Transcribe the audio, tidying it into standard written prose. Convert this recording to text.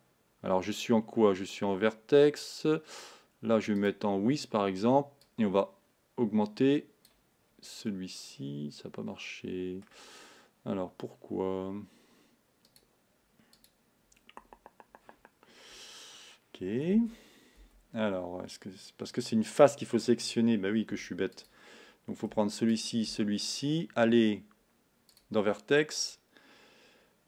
Alors je suis en quoi? Je suis en vertex. Là je vais mettre en with par exemple. Et on va augmenter celui-ci. Ça n'a pas marché. Alors pourquoi? Ok. Alors, est-ce que c'est parce que c'est une face qu'il faut sélectionner? Bah oui, que je suis bête. Donc il faut prendre celui-ci, celui-ci. Aller dans vertex.